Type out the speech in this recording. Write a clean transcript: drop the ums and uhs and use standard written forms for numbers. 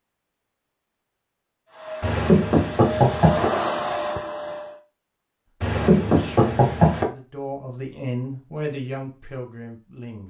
The door of the inn where the young pilgrim lingered.